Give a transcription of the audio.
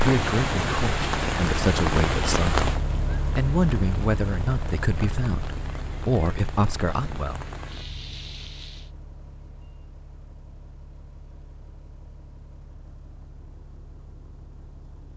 He had greatly cooked, under such a weight of sorrow, and wondering whether or not they could be found, or if Oscar Otwell